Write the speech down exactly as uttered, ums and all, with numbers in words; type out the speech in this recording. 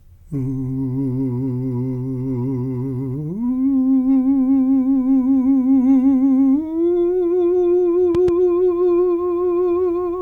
(no speech)